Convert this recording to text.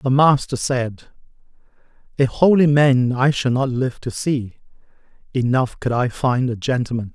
The Master said, "A holy man I shall not live to see. Enough could I find a gentleman."